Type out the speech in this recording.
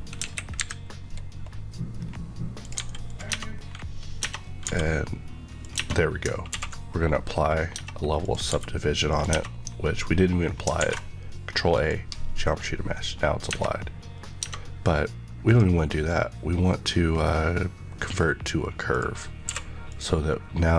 And there we go. We're going to apply a level of subdivision on it, which we didn't even apply it. Control A, geometry to mesh. Now it's applied. But we don't even want to do that. We want to convert to a curve so that now